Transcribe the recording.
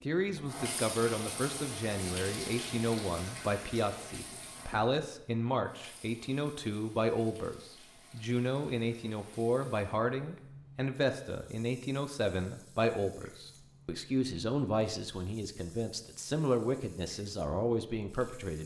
Ceres was discovered on the 1st of January 1801 by Piazzi, Pallas in March 1802 by Olbers, Juno in 1804 by Harding, and Vesta in 1807 by Olbers. To excuse his own vices when he is convinced that similar wickednesses are always being perpetrated